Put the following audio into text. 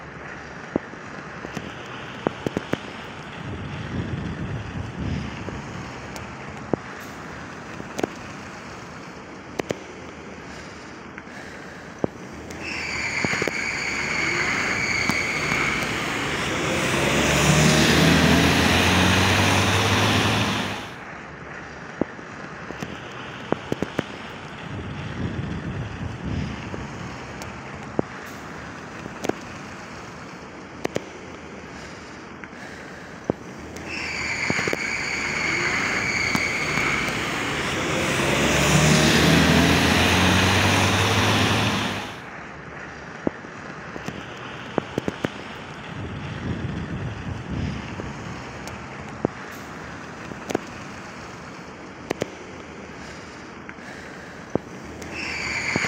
(no speech)